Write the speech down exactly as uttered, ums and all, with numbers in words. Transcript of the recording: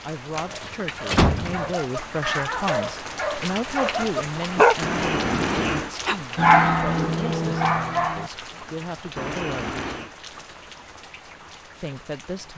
I've robbed churches and cleaned day with fresh air funds, and I've helped you in many and many legitimate schemes. But with justice in your pockets, you'll have to go it alone. Think that this